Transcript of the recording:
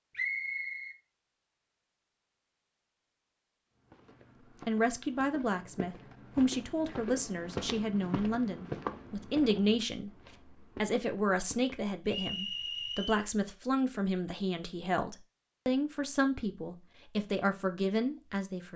and rescued by the blacksmith, whom she told her listeners she had known in London. With indignation, as if it were a snake that had bit him, the blacksmith flung from him the hand he held. For some people, if they are forgiven as they